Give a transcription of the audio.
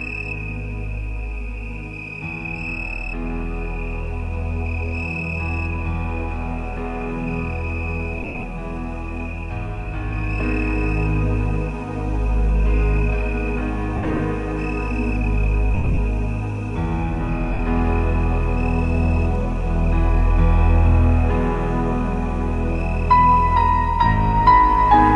(no speech)